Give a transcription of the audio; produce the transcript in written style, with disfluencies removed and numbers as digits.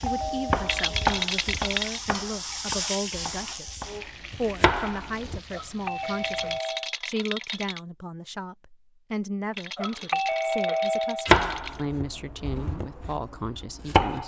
she would heave herself in with the air and look of a vulgar duchess, for from the height of her small consciousness she looked down upon the shop, and never entered it save as a customer. I'm Mr. Channing with all conscious eagerness.